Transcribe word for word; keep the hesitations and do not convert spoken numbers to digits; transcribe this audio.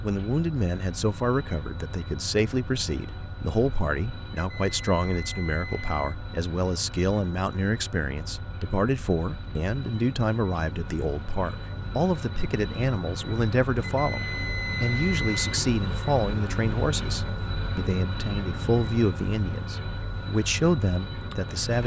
When the wounded men had so far recovered that they could safely proceed, the whole party, now quite strong in its numerical power, as well as skill and mountaineer experience, departed for, and in due time arrived at the old park. All of the picketed animals will endeavor to follow, and usually succeed in following the trained horses. They obtained a full view of the Indians, which showed them that the savage